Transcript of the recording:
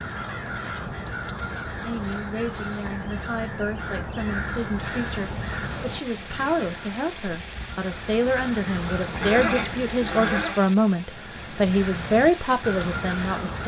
Amy, raging there in her high berth like some imprisoned creature, but she was powerless to help her. Not a sailor under him would have dared dispute his orders for a moment, but he was very popular with them notwithstanding.